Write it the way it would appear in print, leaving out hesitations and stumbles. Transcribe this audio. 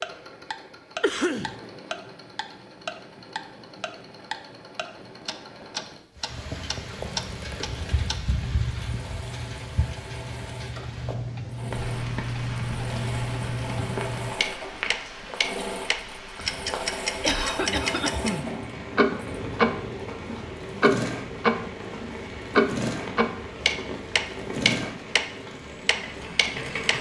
(no speech)